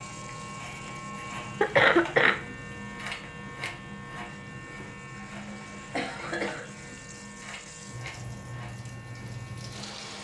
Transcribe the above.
(no speech)